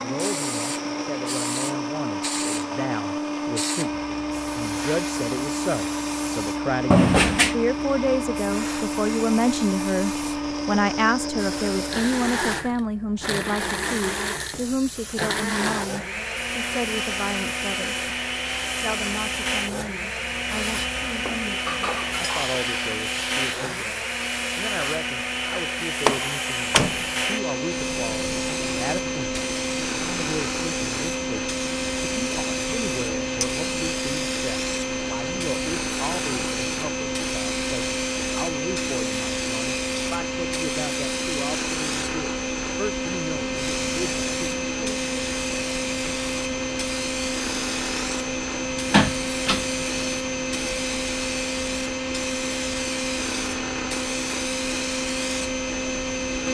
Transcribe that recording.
Rosenwald said that what a man wanted was down with soup, and the judge said it was so they cried again. 3 or 4 days ago, before you were mentioned to her, when I asked her if there was anyone of her family whom she would like to see, to whom she could open her mind, she said with a violent shudder, "Tell them not to come near me. I won't see anything." I thought all this was suicide. And then I reckoned I would see if there was anything else. Who are we to follow? Out of peace. I'm the way of sleeping in this place. If you are anywhere where what we do steps, while you are always in comfort with our place, I'll wait for you, my son. If I catch you about that too, I'll put you in the door. First, you know you're getting business.